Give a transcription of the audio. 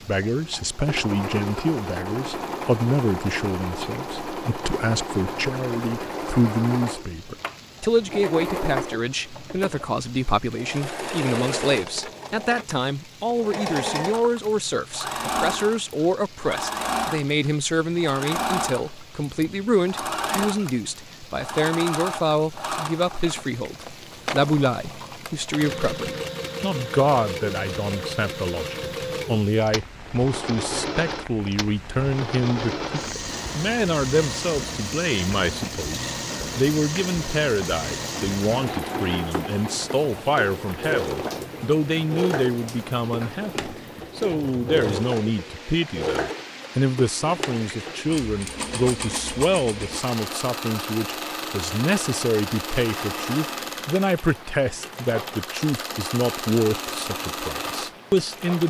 Beggars, especially genteel beggars, ought never to show themselves, but to ask for charity through the newspaper. Tillage gave way to pasturage, another cause of depopulation, even among slaves. At that time, all were either seigneurs or serfs, oppressors or oppressed. They made him serve in the army until, completely ruined, he was induced, by fair means or foul, to give up his freehold. La Boulaye, History of Property. Not God that I don't accept the logic, only I most respectfully return him the... Men are themselves to blame, I suppose. They were given paradise, they wanted freedom, and stole fire from heaven, though they knew they would become unhappy. So there is no need to pity them. And if the sufferings of children go to swell the sum of sufferings which was necessary to pay for truth, then I protest that the truth is not worth such a price. It was in the